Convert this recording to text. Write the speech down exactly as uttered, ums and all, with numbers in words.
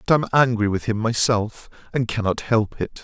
I'm angry with him myself, and cannot help it.